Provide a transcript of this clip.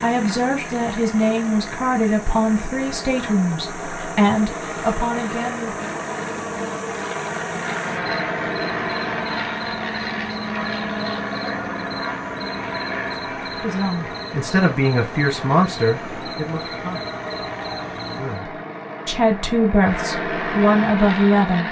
I observed that his name was carded upon 3 staterooms, and upon again... his own. Instead of being a fierce monster, it looked kind. Which had 2 berths, one above the other.